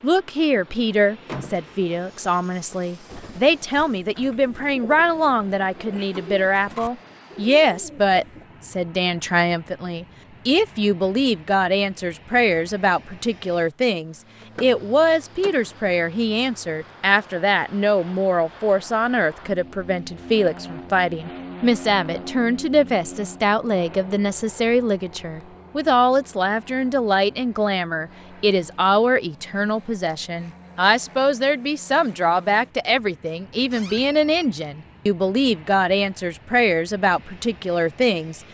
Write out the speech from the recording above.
"Look here, Peter," said Felix ominously. "They tell me that you've been praying right along that I couldn't eat a bitter apple." "Yes, but," said Dan triumphantly, "if you believe God answers prayers about particular things, it was Peter's prayer He answered." After that, no moral force on earth could have prevented Felix from fighting. Miss Abbott turned to divest a stout leg of the necessary ligature. "With all its laughter and delight and glamour, it is our eternal possession. I suppose there'd be some drawback to everything, even being an Injun. You believe God answers prayers about particular things,